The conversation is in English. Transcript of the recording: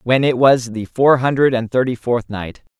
When it was the 434th night,